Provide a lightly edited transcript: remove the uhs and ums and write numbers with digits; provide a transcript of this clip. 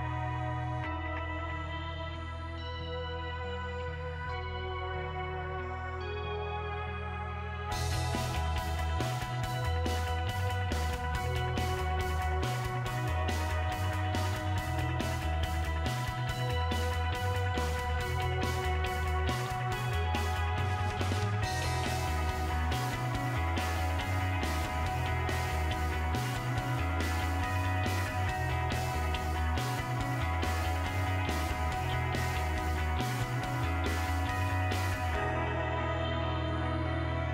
(no speech)